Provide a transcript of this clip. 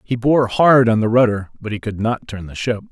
He bore hard on the rudder, but he could not turn the ship.